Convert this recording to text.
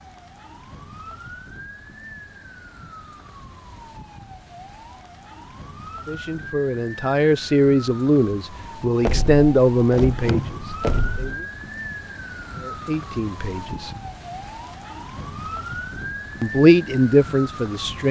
Vision for an entire series of lunars will extend over many pages. There are 18 pages. Complete indifference for the strange